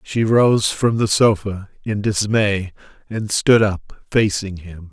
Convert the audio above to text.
She rose from the sofa in dismay and stood up, facing him.